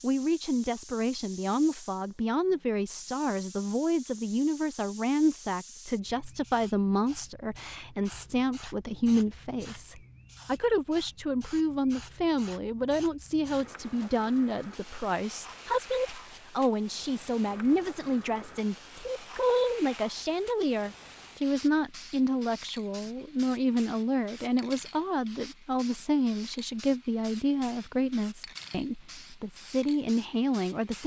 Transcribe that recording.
We reach in desperation beyond the fog, beyond the very stars. The voids of the universe are ransacked to justify the monster and stamped with a human face. I could have wished to improve on the family, but I don't see how it's to be done at the price. Husband? Oh, and she's so magnificently dressed and tinkling like a chandelier. She was not intellectual, nor even alert, and it was odd that all the same she should give the idea of greatness. The city inhaling, or the